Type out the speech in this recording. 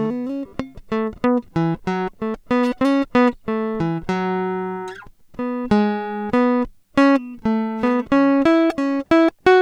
(no speech)